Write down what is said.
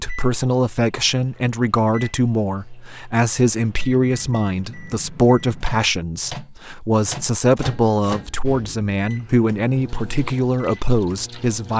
direct personal affection and regard to more, as his imperious mind, the sport of passions, was susceptible of towards a man who in any particular opposed his